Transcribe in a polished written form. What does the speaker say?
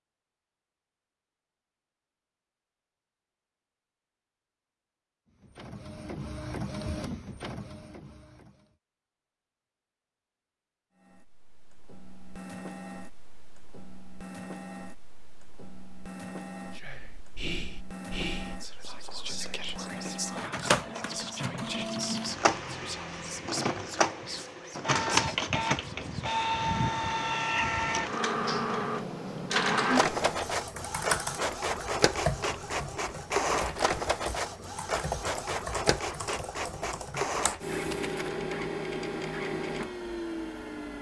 (no speech)